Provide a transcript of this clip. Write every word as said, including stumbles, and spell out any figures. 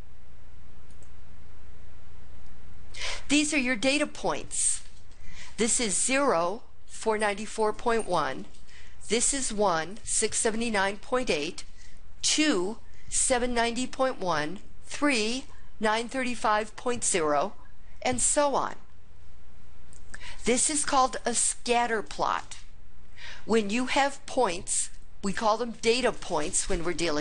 These are your data points. This is zero, four ninety-four point one. This is one, six seventy-nine point eight. two, seven ninety point one. three, nine thirty-five point zero, and so on. This is called a scatter plot. When you have points, we call them data points when we're dealing